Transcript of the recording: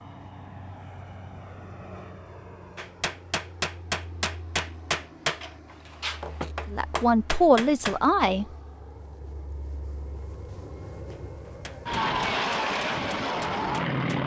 Like one poor little eye.